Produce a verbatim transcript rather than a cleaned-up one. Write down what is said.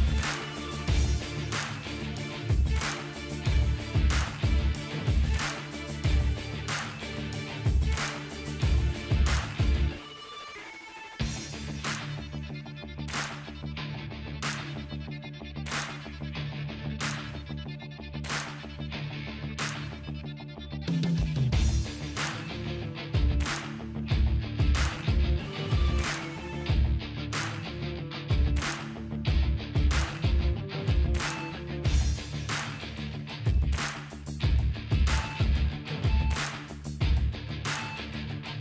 (no speech)